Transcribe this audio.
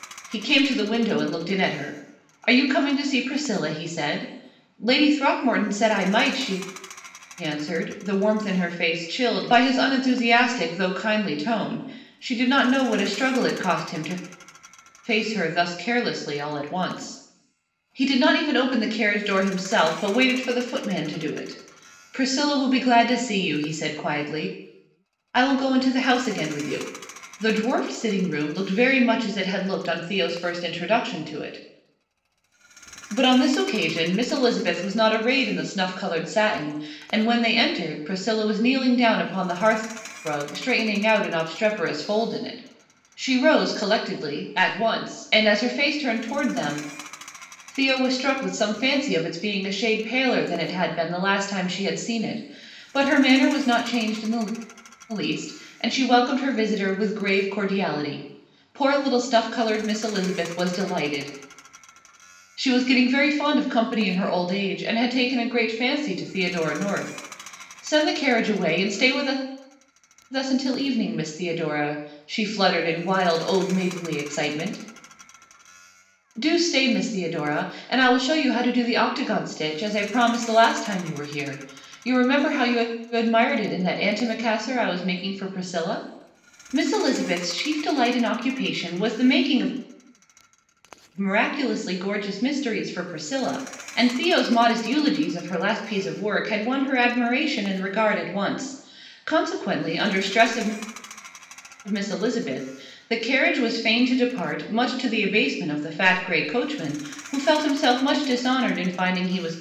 He came to the window and looked in at her. "Are you coming to see Priscilla?" he said. "Lady Throckmorton said I might," she answered, the warmth in her face chilled by his unenthusiastic though kindly tone. She did not know what a struggle it cost him to face her thus carelessly all at once. He did not even open the carriage door himself, but waited for the footman to do it. "Priscilla will be glad to see you," he said quietly. "I will go into the house again with you." The dwarfed sitting room looked very much as it had looked on Theo's first introduction to it. But on this occasion, Miss Elizabeth was not arrayed in the snuff-coloured satin, and when they entered, Priscilla was kneeling down upon the hearth-rug, straightening out an obstreperous fold in it. She rose collectedly, at once, and as her face turned toward them, Theo was struck with some fancy of its being a shade paler than it had been the last time she had seen it. But her manner was not changed in the least, and she welcomed her visitor with grave cordiality. Poor little snuff-coloured Miss Elizabeth was delighted. She was getting very fond of company in her old age, and had taken a great fancy to Theodora North. "Send the carriage away, and stay with us until evening, Miss Theodora," she fluttered in wild old maidenly excitement. "Do stay, Miss Theodora, and I will show you how to do the octagon stitch, as I promised the last time you were here. You remember how you admired it in that antimacassar I was making for Priscilla?" Miss Elizabeth's chief delight in occupation was the making of miraculously gorgeous mysteries for Priscilla, and Theo's modest eulogies of her last piece of work had won her admiration and regard at once. Consequently, under stress of Miss Elizabeth, the carriage was fain to depart, much to the abasement of the fat grey coachman, who felt himself much dishonoured in finding he was